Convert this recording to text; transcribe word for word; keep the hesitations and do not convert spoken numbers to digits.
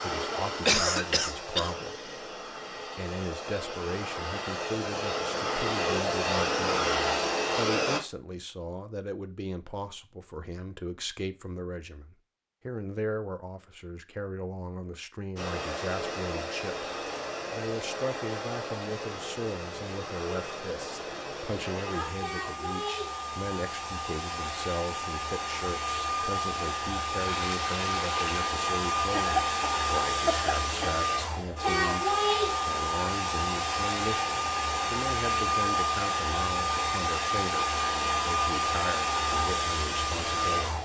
who was occupied with his problem, and in his desperation he concluded that the stupidity did not matter, but he instantly saw that it would be impossible for him to escape from the regiment. Here and there were officers carried along on the stream like exasperated ships. They were striking back and with their swords and with their left fists, punching every head they could reach. Men extricated themselves from thick shirts. Presently, few carried anything but the necessary clothing, rifles, knapsacks, canteens, and arms and ammunition. The men had begun to count the miles upon their fingers. They grew tired and with their responsibility.